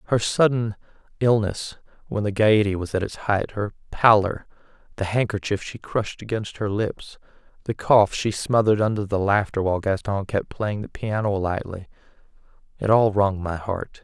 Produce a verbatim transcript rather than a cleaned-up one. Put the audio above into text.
Her sudden illness when the gaiety was at its height, her pallor, the handkerchief she crushed against her lips, the cough she smothered under the laughter while Gaston kept playing the piano lightly, it all wrung my heart.